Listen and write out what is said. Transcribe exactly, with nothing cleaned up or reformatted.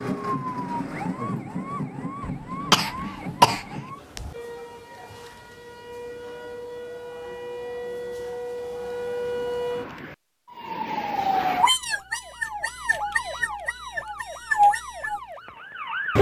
(no speech)